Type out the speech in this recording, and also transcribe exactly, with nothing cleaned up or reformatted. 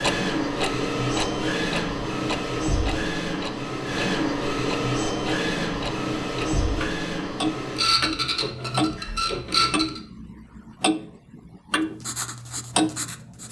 (no speech)